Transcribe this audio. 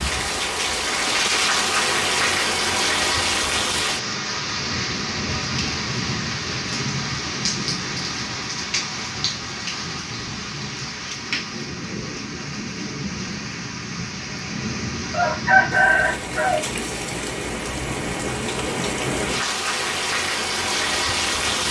(no speech)